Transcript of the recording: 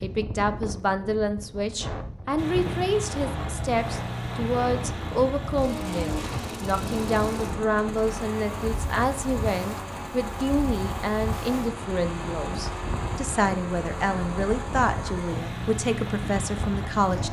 He picked up his bundle and switch and retraced his steps towards Overcombe Mill, knocking down the brambles and nettles as he went with gloomy and indifferent blows. Deciding whether Ellen really thought Julia would take a professor from the college